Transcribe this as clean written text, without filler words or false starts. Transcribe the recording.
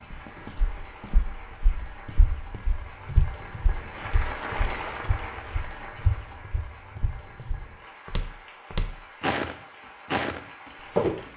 (no speech)